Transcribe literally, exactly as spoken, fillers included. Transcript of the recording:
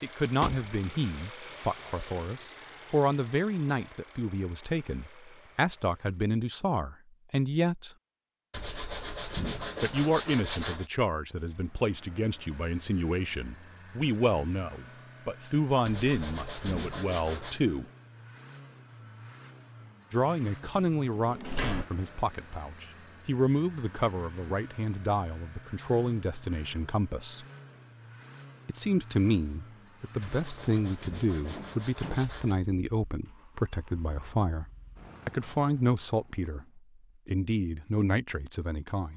It could not have been he, thought Carthoris, for on the very night that Thuvia was taken, Astok had been in Dusar, and yet... That you are innocent of the charge that has been placed against you by insinuation, we well know, but Thuvan Din must know it well, too. Drawing a cunningly wrought key from his pocket pouch, he removed the cover of the right-hand dial of the controlling destination compass. It seemed to me that the best thing we could do would be to pass the night in the open, protected by a fire. I could find no saltpeter, indeed no nitrates of any kind.